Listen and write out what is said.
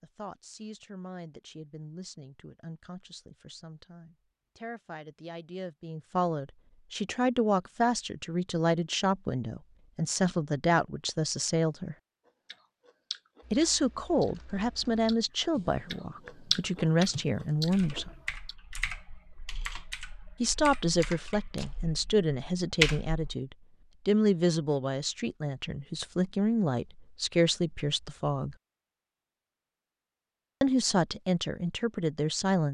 The thought seized her mind that she had been listening to it unconsciously for some time. Terrified at the idea of being followed, she tried to walk faster to reach a lighted shop window and settle the doubt which thus assailed her. It is so cold, perhaps Madame is chilled by her walk, but you can rest here and warm yourself. He stopped as if reflecting and stood in a hesitating attitude, dimly visible by a street lantern whose flickering light scarcely pierced the fog. The men who sought to enter interpreted their silence